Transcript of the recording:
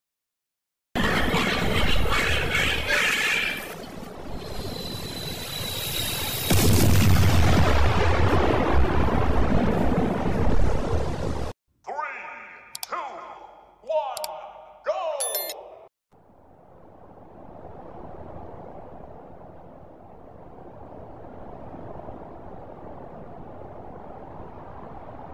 (no speech)